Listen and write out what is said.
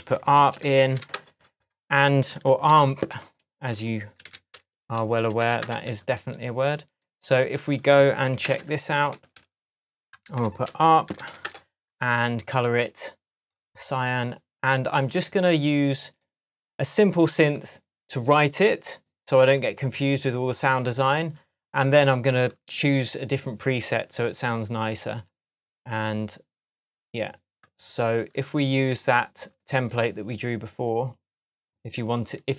put ARP in, or AMP, as you are well aware, that is definitely a word. So if we go and check this out, I'll put ARP and color it cyan, and I'm just going to use a simple synth to write it so I don't get confused with all the sound design, and then I'm going to choose a different preset so it sounds nicer. And yeah, so if we use that template that we drew before, if